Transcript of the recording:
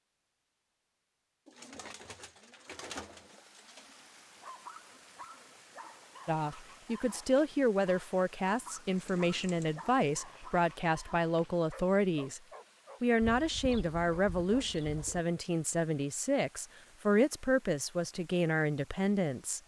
You could still hear weather forecasts, information, and advice broadcast by local authorities. We are not ashamed of our revolution in 1776, for its purpose was to gain our independence.